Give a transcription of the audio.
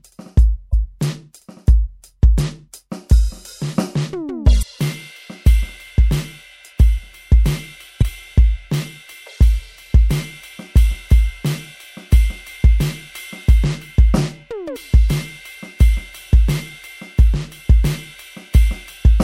(no speech)